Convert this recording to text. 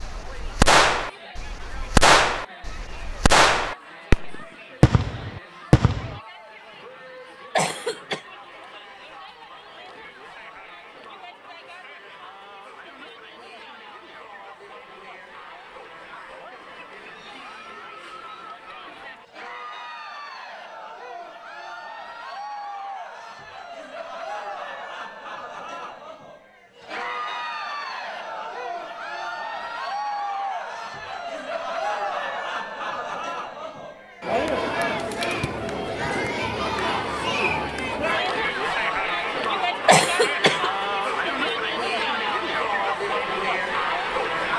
(no speech)